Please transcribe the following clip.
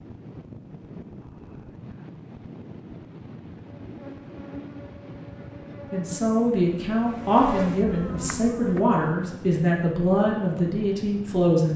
And so the account often given of sacred waters is that the blood of the deity flows in